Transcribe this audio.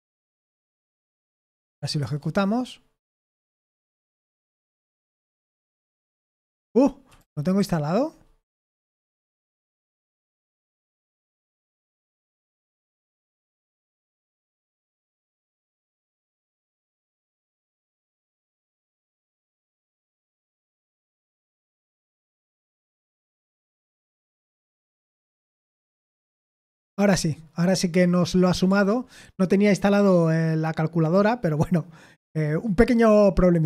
Así lo ejecutamos. ¿Lo tengo instalado? Ahora sí que nos lo ha sumado. No tenía instalado la calculadora, pero bueno, un pequeño problemita.